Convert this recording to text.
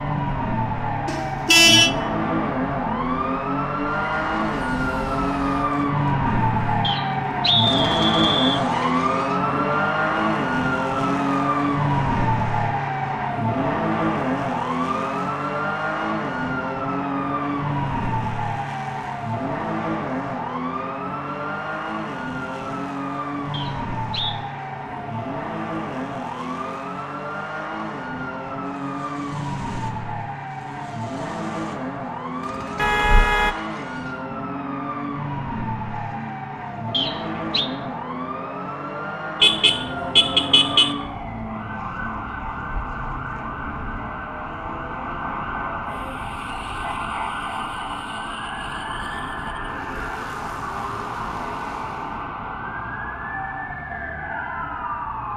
(no speech)